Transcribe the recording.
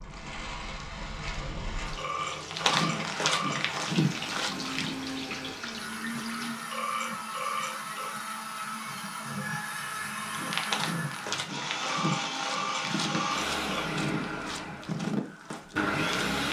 (no speech)